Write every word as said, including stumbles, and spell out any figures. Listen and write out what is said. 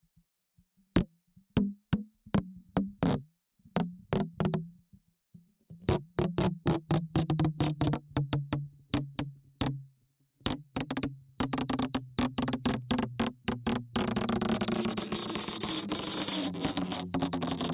(no speech)